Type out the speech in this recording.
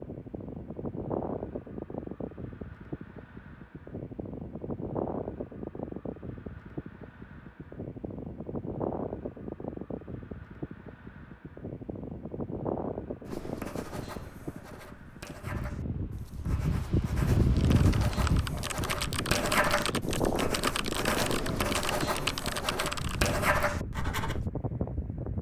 (no speech)